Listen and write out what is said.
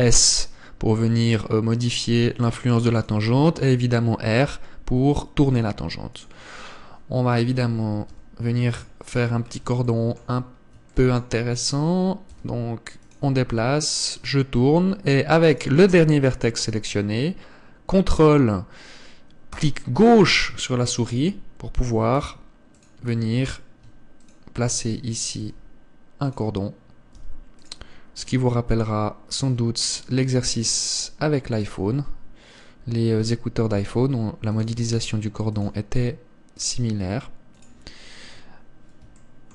S pour venir modifier l'influence de la tangente, et évidemment R pour tourner la tangente. On va évidemment venir faire un petit cordon un peu intéressant, donc on déplace, je tourne, et avec le dernier vertex sélectionné, CTRL, clic gauche sur la souris pour pouvoir venir placer ici un cordon, ce qui vous rappellera sans doute l'exercice avec l'iPhone. Les écouteurs d'iPhone, où la modélisation du cordon était similaire.